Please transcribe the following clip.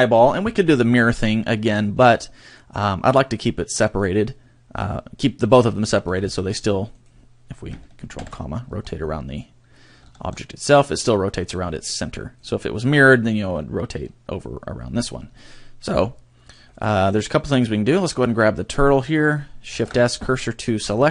eyeball, and we could do the mirror thing again, but I'd like to keep it separated, keep both of them separated so they still, if we control comma, rotate around the object itself, it still rotates around its center. So if it was mirrored, then it would rotate over around this one. So there's a couple things we can do. Let's go ahead and grab the turtle here, Shift S, cursor to select.